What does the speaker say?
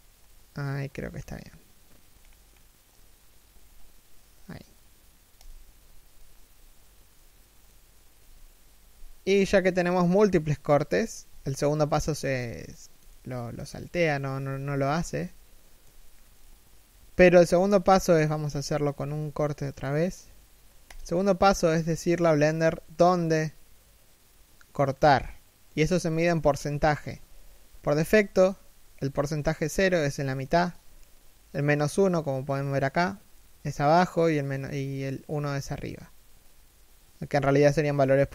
Ahí creo que está bien. Ahí. Y ya que tenemos múltiples cortes, el segundo paso lo saltea, no lo hace. Pero el segundo paso es, vamos a hacerlo con un corte otra vez. El segundo paso es decirle a Blender dónde cortar. Y eso se mide en porcentaje. Por defecto, el porcentaje 0 es en la mitad. El -1, como pueden ver acá, es abajo y el 1 es arriba. Que en realidad serían valores